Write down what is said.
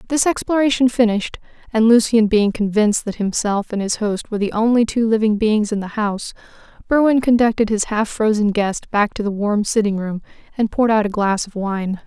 This exploration finished, and Lucien being convinced that himself and his host were the only two living beings in the house, Berwin conducted his half-frozen guest back to the warm sitting room and poured out a glass of wine.